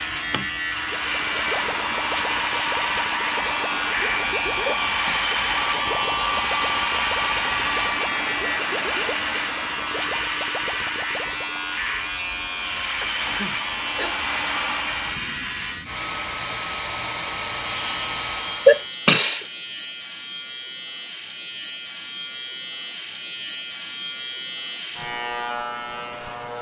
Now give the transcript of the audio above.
(no speech)